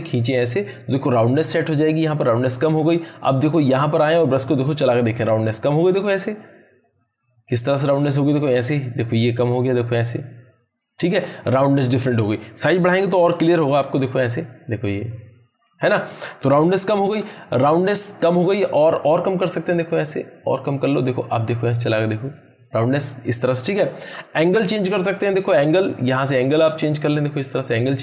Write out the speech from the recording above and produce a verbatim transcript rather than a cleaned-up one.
खींचे ऐसे, देखो राउंडनेस सेट हो जाएगी, यहाँ पर राउंडनेस कम हो गई। अब देखो यहाँ पर आए और ब्रश को देखो चला के देखें, राउंडनेस कम हो गई, देखो ऐसे किस तरह से राउंडनेस हो गई, देखो ऐसे, देखो ये कम हो गया, देखो ऐसे, ठीक है, राउंडनेस डिफरेंट हो गई। साइज बढ़ाएंगे तो और क्लियर होगा आपको, देखो ऐसे, देखो ये है ना, तो राउंडनेस कम हो गई, राउंडनेस कम हो गई और और कम कर सकते हैं, देखो ऐसे और कम कर लो, देखो अब देखो ऐसे चला के देखो राउंडनेस इस तरह से, ठीक है। एंगल चेंज कर सकते हैं, देखो एंगल यहाँ से एंगल आप चेंज कर लें, देखो इस तरह से एंगल